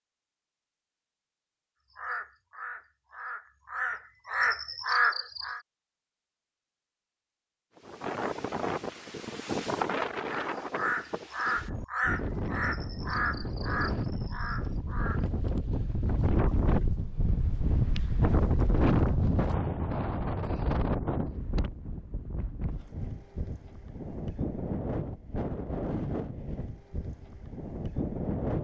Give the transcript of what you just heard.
(no speech)